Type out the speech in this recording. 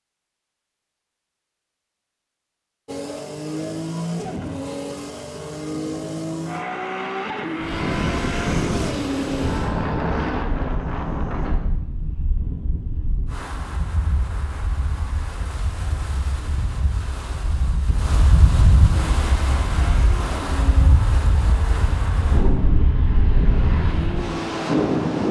(no speech)